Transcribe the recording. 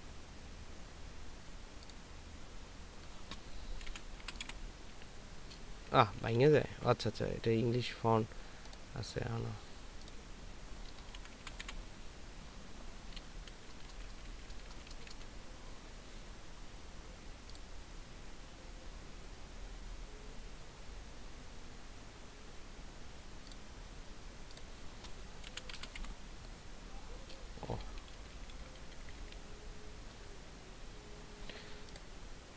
ভাঙে যায় আচ্ছা আচ্ছা এটা ইংলিশ ফন্ট আছে না